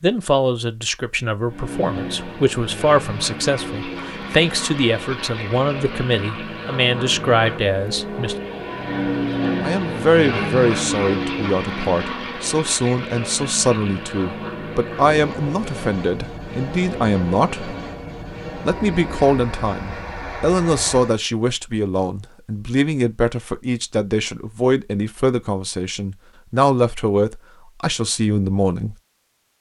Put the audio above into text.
Then follows a description of her performance, which was far from successful, thanks to the efforts of one of the committee, a man described as Mr. I am very, very sorry we are to part, so soon and so suddenly too, but I am not offended. Indeed I am not. Let me be called in time. Eleanor saw that she wished to be alone, and believing it better for each that they should avoid any further conversation, now left her with, I shall see you in the morning.